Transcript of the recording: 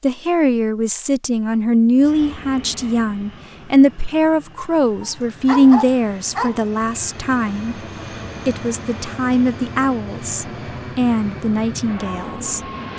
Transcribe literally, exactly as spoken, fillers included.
The harrier was sitting on her newly hatched young, and the pair of crows were feeding theirs for the last time. It was the time of the owls and the nightingales.